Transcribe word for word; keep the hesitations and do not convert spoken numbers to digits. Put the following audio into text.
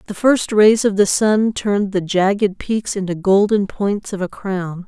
The first rays of the sun turned the jagged peaks into golden points of a crown.